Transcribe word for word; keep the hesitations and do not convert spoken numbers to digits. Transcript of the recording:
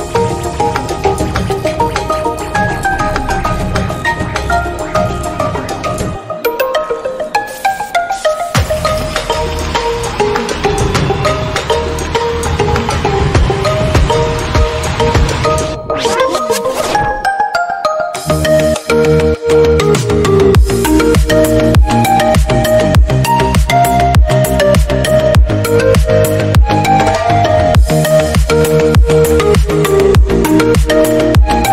(no speech)